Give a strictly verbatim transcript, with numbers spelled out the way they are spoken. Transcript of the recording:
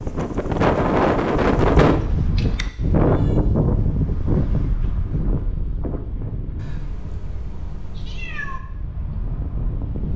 (no speech)